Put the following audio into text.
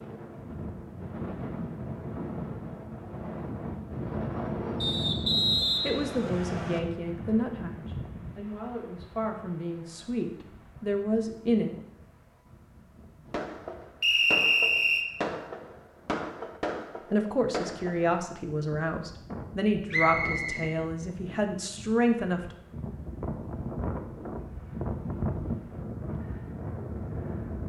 It was the voice of Yank Yank the nuthatch, and while it was far from being sweet, there was in it and of course his curiosity was aroused. Then he dropped his tail as if he hadn't strength enough to